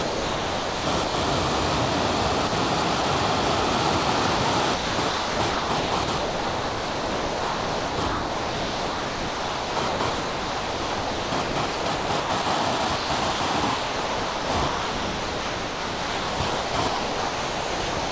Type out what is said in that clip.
(no speech)